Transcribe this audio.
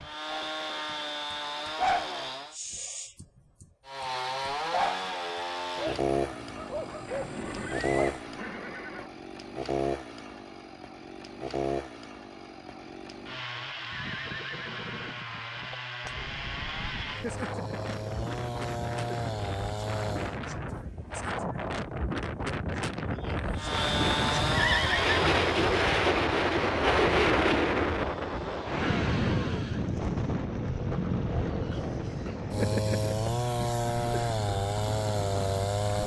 (no speech)